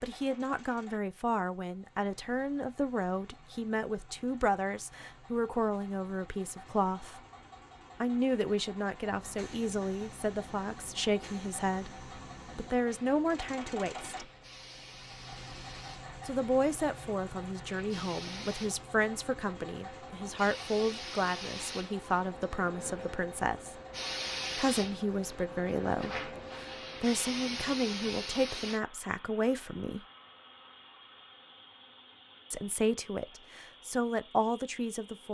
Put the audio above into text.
but he had not gone very far when, at a turn of the road, he met with 2 brothers who were quarreling over a piece of cloth. "I knew that we should not get off so easily," said the fox, shaking his head, "but there is no more time to waste." So the boy set forth on his journey home, with his friends for company, his heart full of gladness when he thought of the promise of the princess. "Cousin," he whispered very low, "there is someone coming who will take the knapsack away from me, and say to it, 'So let all the trees of the forest